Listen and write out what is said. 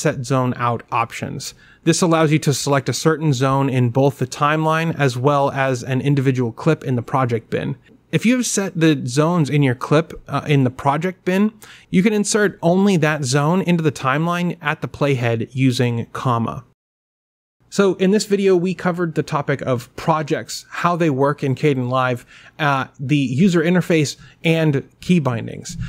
set zone out options. This allows you to select a certain zone in both the timeline as well as an individual clip in the project bin. If you have set the zones in your clip in the project bin, you can insert only that zone into the timeline at the playhead using comma. So in this video, we covered the topic of projects, how they work in Kdenlive, the user interface, and key bindings.